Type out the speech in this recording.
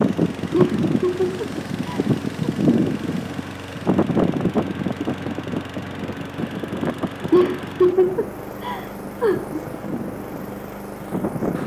(no speech)